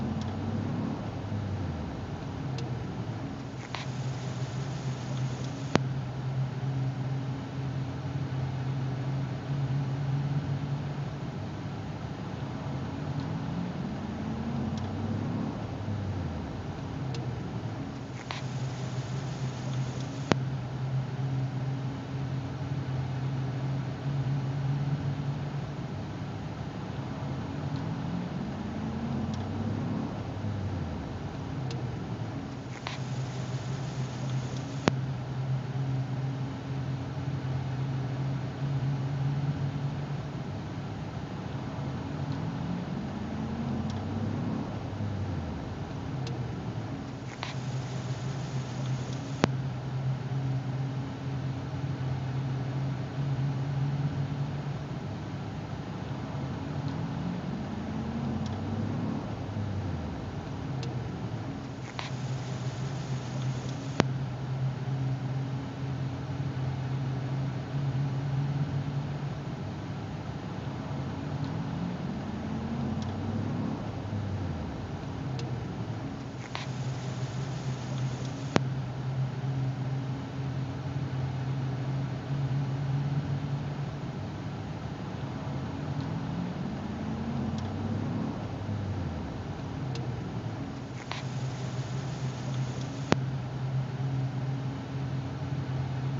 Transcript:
(no speech)